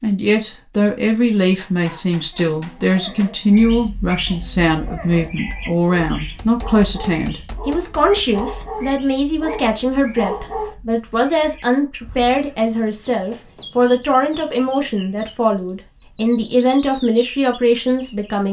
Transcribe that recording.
And yet, though every leaf may seem still, there is a continual rushing sound of movement all around, not close at hand. He was conscious that Maisie was catching her breath, but was as unprepared as herself for the torrent of emotion that followed in the event of military operations becoming